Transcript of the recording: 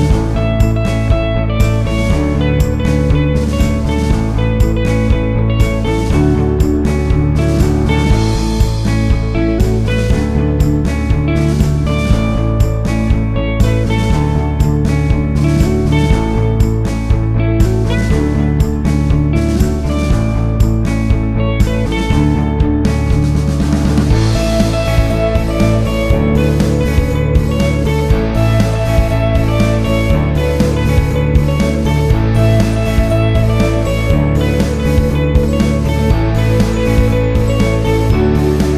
(no speech)